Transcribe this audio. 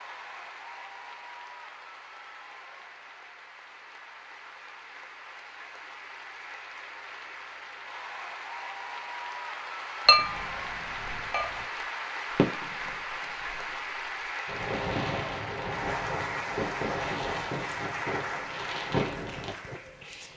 (no speech)